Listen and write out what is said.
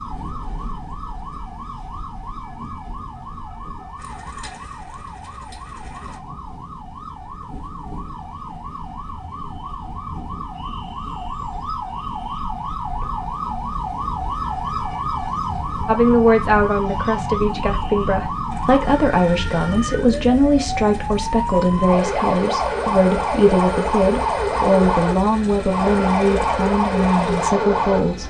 Rubbing the words out on the crest of each gasping breath. Like other Irish garments, it was generally striped or speckled in various colours, covered either with a hood or with a long web of linen weaved round and round in several folds.